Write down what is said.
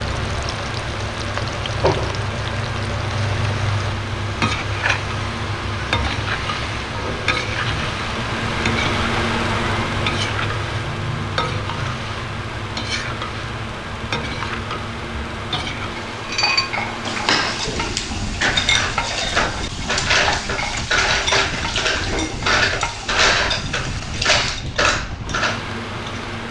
(no speech)